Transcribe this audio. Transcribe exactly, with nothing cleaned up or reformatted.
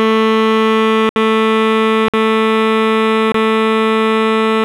(no speech)